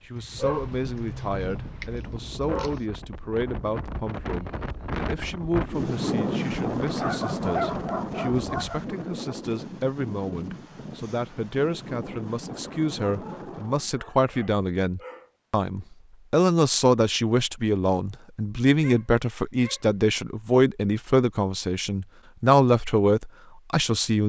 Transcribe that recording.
She was so amazingly tired, and it was so odious to parade about the Pump Room, and if she moved from her seat she should miss the sisters. She was expecting her sisters every moment, so that her dearest Catherine must excuse her, and must sit quietly down again. Elinor saw that she wished to be alone, and believing it better for each that they should avoid any further conversation, now left her with, "I shall see you